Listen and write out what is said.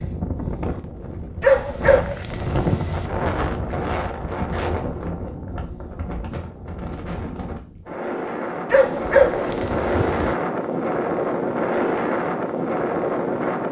(no speech)